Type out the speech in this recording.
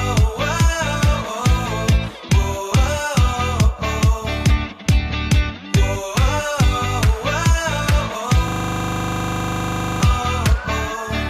(no speech)